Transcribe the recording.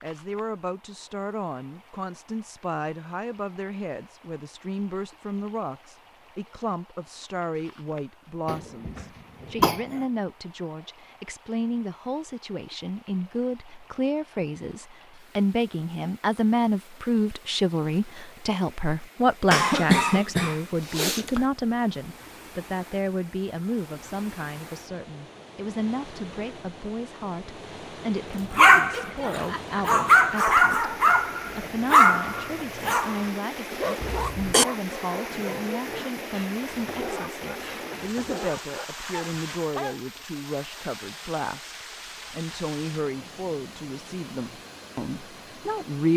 As they were about to start on, Constance spied high above their heads, where the stream burst from the rocks, a clump of starry white blossoms. She had written a note to George explaining the whole situation in good, clear phrases and begging him, as a man of proved chivalry, to help her. What Blackjack's next move would be he could not imagine, but that there would be a move of some kind was certain. It was enough to break a boy's heart, and it completely spoiled Albert's appetite. A phenomenon attributed among Wagatha in the servants' hall to a reaction from recent excesses. Elizabetha appeared in the doorway with 2 rush-covered flasks, and Tony hurried forward to receive them. Not really.